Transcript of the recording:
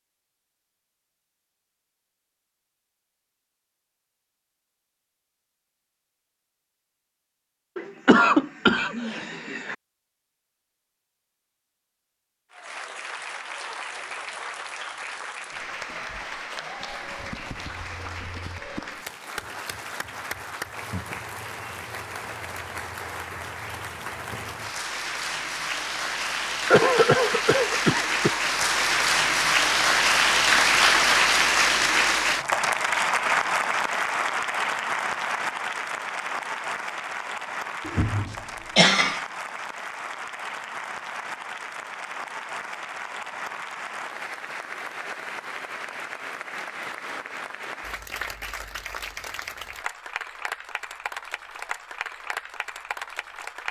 (no speech)